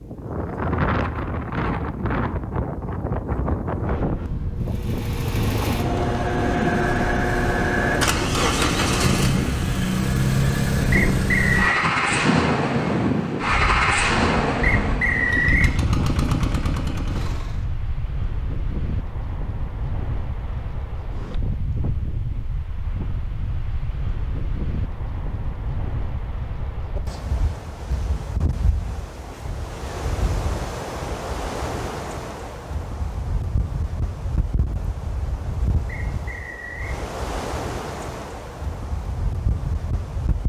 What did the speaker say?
(no speech)